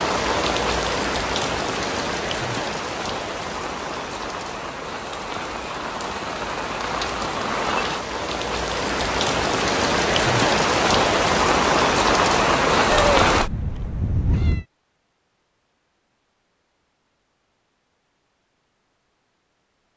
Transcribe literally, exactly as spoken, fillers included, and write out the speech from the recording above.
(no speech)